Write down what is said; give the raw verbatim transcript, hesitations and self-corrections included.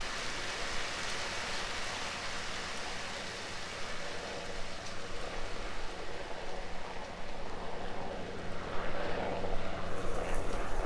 (no speech)